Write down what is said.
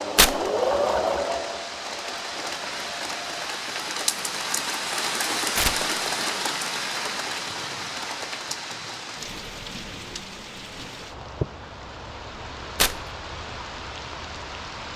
(no speech)